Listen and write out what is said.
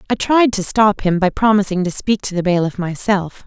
I tried to stop him by promising to speak to the bailiff myself.